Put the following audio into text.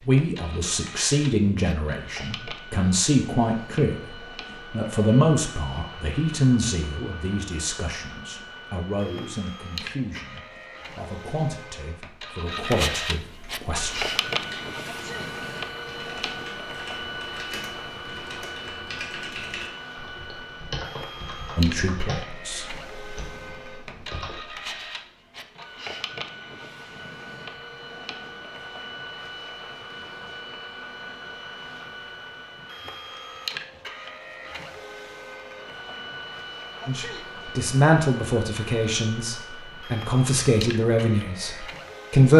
We of the succeeding generation can see quite clearly that for the most part the heat and zeal of these discussions arose in a confusion of a quantitative for a qualitative question. And true purpose. Dismantled the fortifications and confiscated the revenues.